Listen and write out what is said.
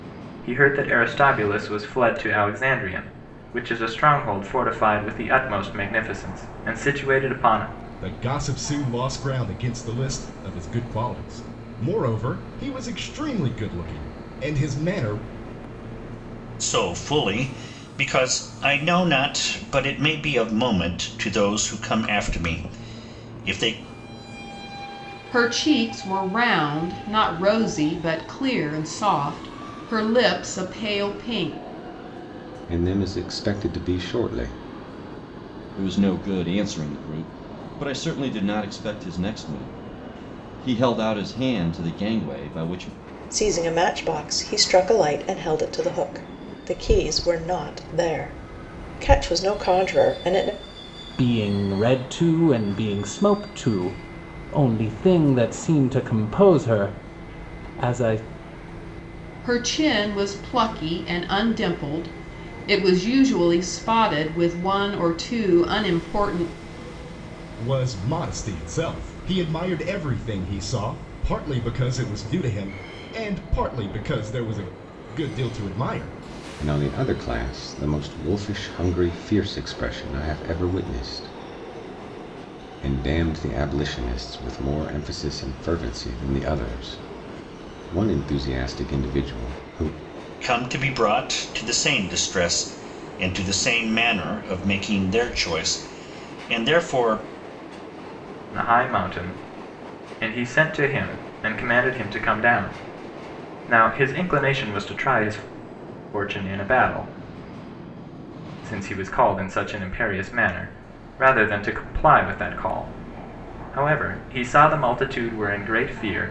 He heard that Aristobulus was fled to Alexandrium, which is a stronghold fortified with the utmost magnificence, and situated upon... But gossip soon lost ground against the list of his good qualities. Moreover, he was extremely good-looking, and his manner... So fully, because I know not, but it may be of moment to those who come after me, if they... Her cheeks were round, not rosy, but clear and soft, her lips a pale pink. And them is expected to be shortly. It was no good answering the brute, but I certainly did not expect his next move. He held out his hand to the gangway, by which... Seizing a matchbox, he struck a light and held it to the hook. The keys were not there. Ketch was no conjurer, and it... Being read to and being smoked to, only thing that seemed to compose her, as I... Her chin was plucky and undimpled. It was usually spotted with one or two unimportant... Was modesty itself. He admired everything he saw, partly because it was new to him, and partly because there was a good deal to admire. And on the other class, the most wolfish, hungry, fierce expression I have ever witnessed, and damned the abolitionists with more emphasis and fervency than the others. One enthusiastic individual who... come to be brought to the same distress, and to the same manner of making their choice, and therefore... the high mountain, and he sent to him, and commanded him to come down. Now his inclination was to try his fortune in a battle, since he was called in such an imperious manner, rather than to comply with that call. However, he saw the multitude were in great fear,